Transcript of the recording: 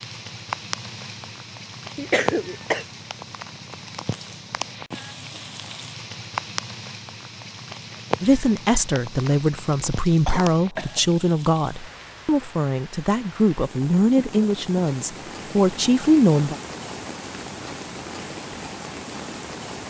Ruth and Esther delivered from supreme peril the children of God, referring to that group of learned English nuns who are chiefly known by